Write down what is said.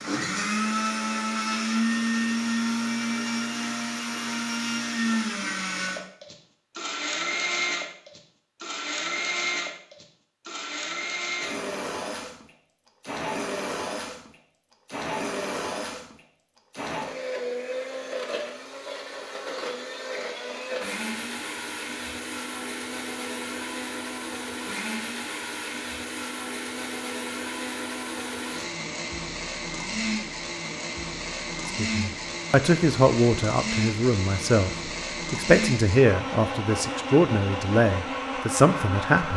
I took his hot water up to his room myself, expecting to hear, after this extraordinary delay, that something had happened.